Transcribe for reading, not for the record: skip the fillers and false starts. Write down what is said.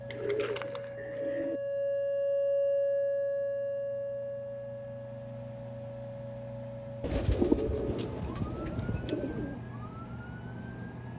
(no speech)